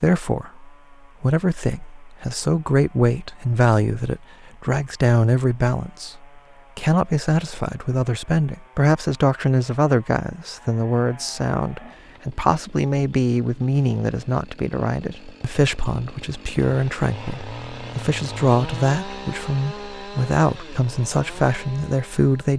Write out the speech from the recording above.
Therefore, whatever thing has so great weight and value that it drags down every balance cannot be satisfied with other spending. Perhaps this doctrine is of other guise than the words sound, and possibly may be with meaning that is not to be derided. A fish pond which is pure and tranquil, the fishes draw to that which from without comes in such fashion that their food they